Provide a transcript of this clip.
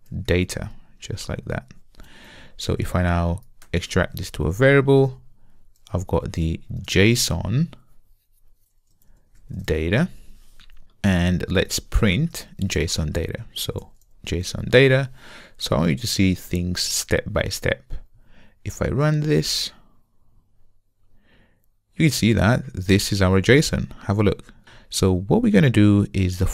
data, just like that. So if I now extract this to a variable, I've got the JSON data, and let's print JSON data. So JSON data. So I want you to see things step by step. If I run this, you can see that this is our JSON. Have a look. So what we're going to do is the